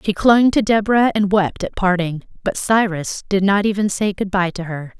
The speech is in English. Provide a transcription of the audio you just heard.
He clung to Deborah and wept at parting, but Cyrus did not even say goodbye to her.